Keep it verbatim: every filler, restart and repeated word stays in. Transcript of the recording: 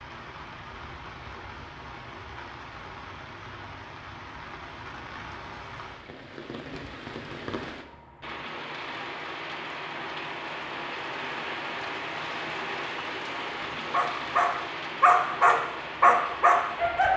(no speech)